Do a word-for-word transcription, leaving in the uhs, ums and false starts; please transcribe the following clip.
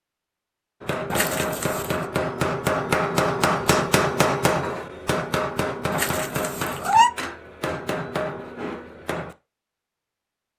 (no speech)